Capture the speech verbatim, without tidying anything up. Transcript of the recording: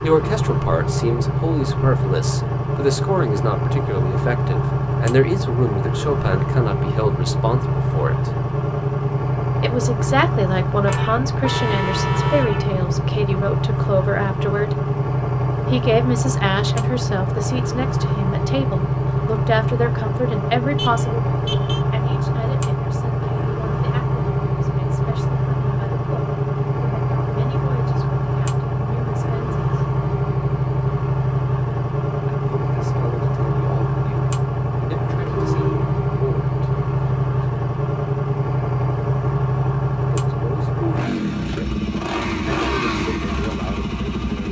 The orchestral part seems wholly superfluous, for the scoring is not particularly effective, and there is a rumor that Chopin cannot be held responsible for it. It was exactly like one of Hans Christian Andersen's fairy tales, Katie wrote to Clover afterward. He gave Missus Ashe and herself the seats next to him at table, looked after their comfort in every possible way, and each night at dinner sent Katie one of the aquilines made specially for him by the cook, who had gone many voyages with the captain near Miss Menzies. I pumped this fellow to tell me all he knew. He never tried to deceive me, or to make me comfort. There was no school teaching ship, and the women said they were allowed to make